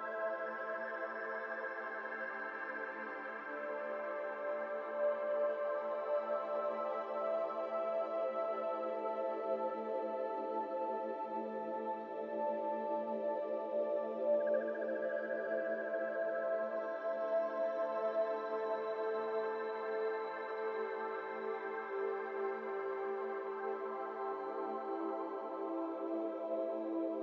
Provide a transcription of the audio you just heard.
(no speech)